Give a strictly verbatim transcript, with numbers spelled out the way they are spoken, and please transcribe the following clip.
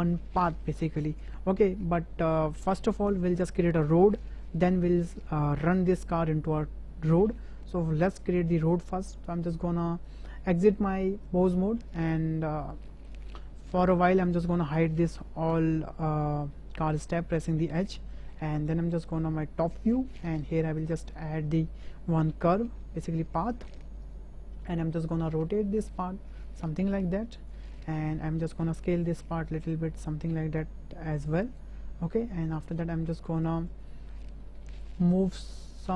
one path basically. Okay, but uh, first of all we'll just create a road, then we'll uh, run this car into our road. So let's create the road first. So I'm just gonna exit my pose mode, and uh, for a while I'm just gonna hide this all uh, car step pressing the edge, and then I'm just gonna my top view, and here I will just add the one curve, basically path, and I'm just gonna rotate this part something like that, and I'm just gonna scale this part little bit something like that as well. Okay, and after that I'm just gonna move